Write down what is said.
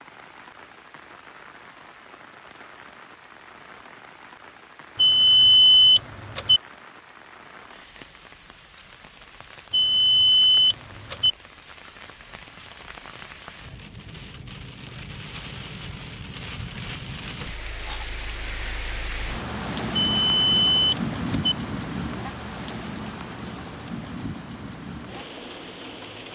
(no speech)